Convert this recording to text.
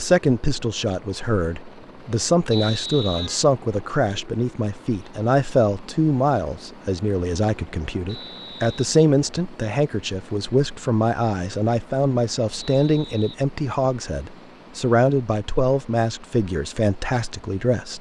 Second pistol shot was heard. The something I stood on sunk with a crash beneath my feet, and I fell 2 miles, as nearly as I could compute it. At the same instant, the handkerchief was whisked from my eyes, and I found myself standing in an empty hogshead, surrounded by 12 masked figures fantastically dressed.